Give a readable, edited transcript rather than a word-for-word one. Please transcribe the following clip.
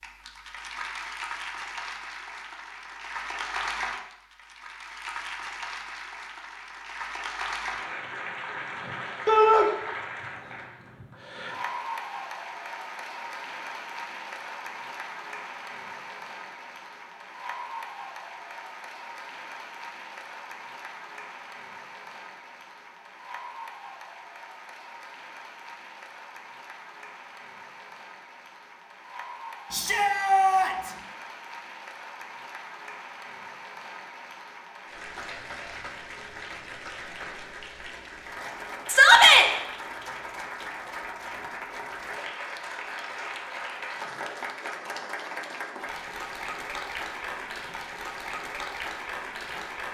Shit! Stop it!